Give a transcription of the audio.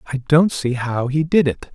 I don't see how he did it.